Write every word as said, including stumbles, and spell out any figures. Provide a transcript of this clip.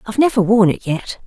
I've never worn it yet.